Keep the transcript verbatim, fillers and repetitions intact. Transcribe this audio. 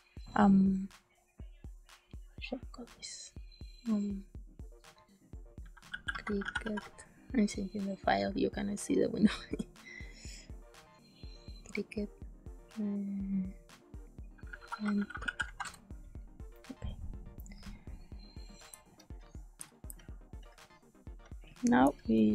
um shortcuts um click it and changing the file. You cannot see the window. Click it and, and okay. Now we